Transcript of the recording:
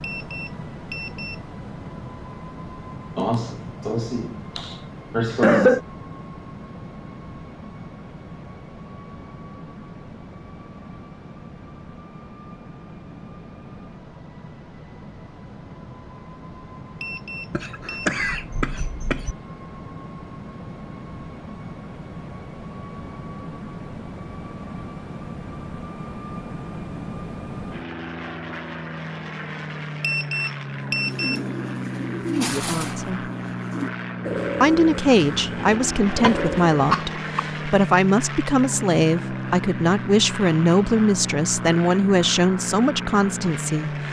Nossa, tô assim. Versões. Confined in a cage, I was content with my lot. But if I must become a slave, I could not wish for a nobler mistress than one who has shown so much constancy